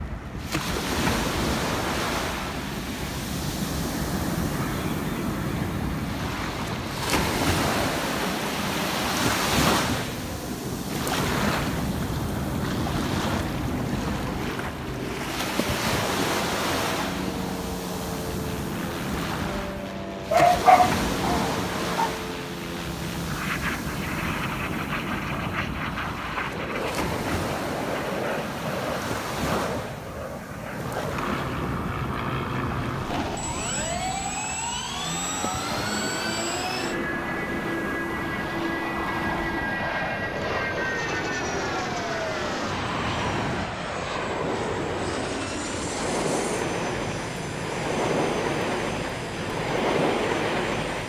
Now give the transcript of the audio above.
(no speech)